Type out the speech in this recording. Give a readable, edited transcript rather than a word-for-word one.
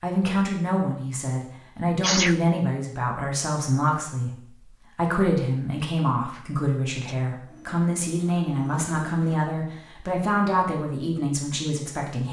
"I've encountered no one," he said, "and I don't believe anybody's about but ourselves and Locksley." "I quitted him and came off," concluded Richard Hare. "Come this evening, and I must not come the other, but I found out they were the evenings when she was expecting him.